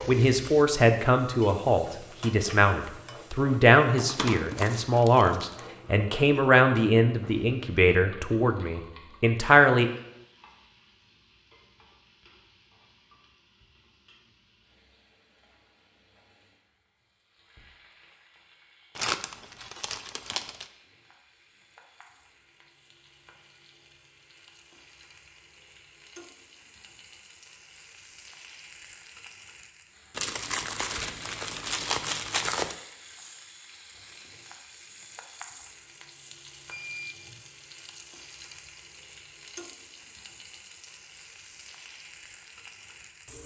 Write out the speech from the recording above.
When his force had come to a halt, he dismounted, threw down his spear and small arms, and came around the end of the incubator toward me, entirely